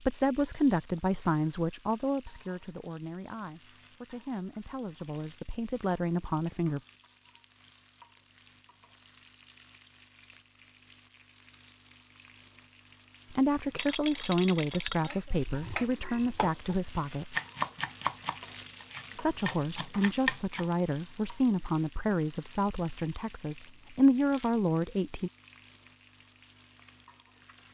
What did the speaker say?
But Zeb was conducted by signs which, although obscure to the ordinary eye, were to him intelligible as the painted lettering upon a finger. And after carefully stowing away the scrap of paper, he returned the sack to his pocket. Such a horse, and just such a rider, were seen upon the prairies of southwestern Texas in the year of our Lord 18...